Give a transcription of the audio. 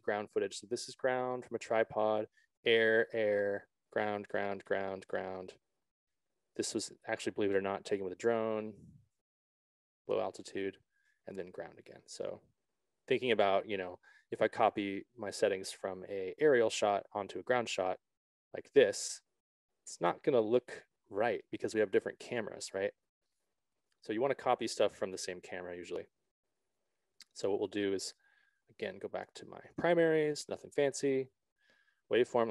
ground footage. So this is ground from a tripod, air, ground. This was actually, believe it or not, taken with a drone, low altitude, and then ground again. So thinking about, you know, if I copy my settings from a aerial shot onto a ground shot like this, it's not going to look right because we have different cameras, right? So you want to copy stuff from the same camera usually. So what we'll do is, again, go back to my primaries, nothing fancy, waveform.